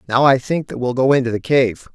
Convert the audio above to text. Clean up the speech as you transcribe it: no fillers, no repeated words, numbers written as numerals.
Now I think that we'll go into the cave.